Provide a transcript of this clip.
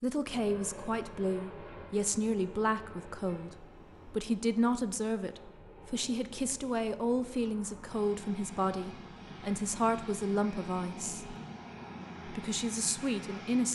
Little Kay was quite blue, yes, nearly black with cold, but he did not observe it, for she had kissed away all feelings of cold from his body, and his heart was a lump of ice. Because she's a sweet and innocent